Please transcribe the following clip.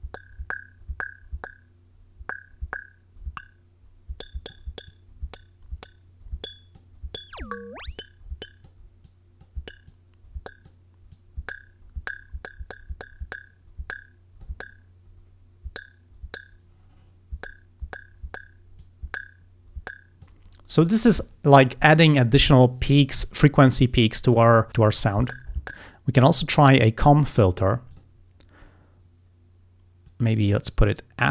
So this is like adding additional peaks, frequency peaks to our sound. We can also try a COM filter. Maybe let's put it